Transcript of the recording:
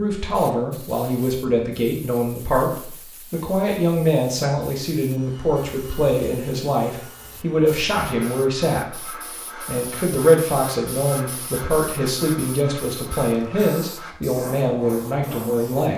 Ruth Tolliver, while he whispered at the gate, knowing the part. The quiet young man silently seated in the porch would play in his life. He would have shot him where he sat. And could the Red Fox have known the part his sleeping guest was to play in his, the old man would have knifed him where he lay.